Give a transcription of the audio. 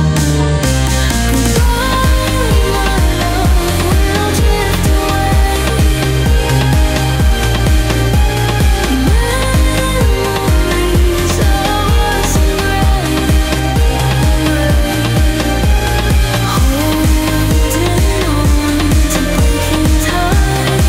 (no speech)